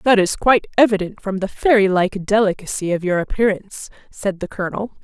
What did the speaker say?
"That is quite evident from the fairy-like delicacy of your appearance," said the colonel.